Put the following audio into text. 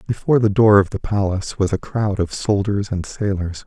Before the door of the palace was a crowd of soldiers and sailors,